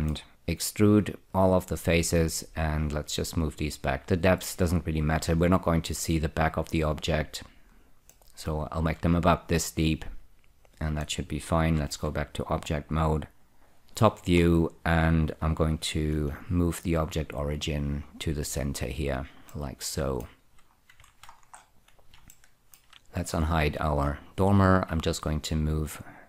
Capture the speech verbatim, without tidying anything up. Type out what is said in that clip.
and extrude all of the faces, and let's just move these back. The depth doesn't really matter. We're not going to see the back of the object, so I'll make them about this deep, and that should be fine. Let's go back to object mode, top view, and I'm going to move the object origin to the center here, like so. Let's unhide our dormer. I'm just going to move